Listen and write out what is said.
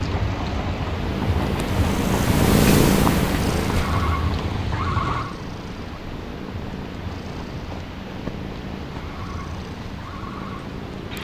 (no speech)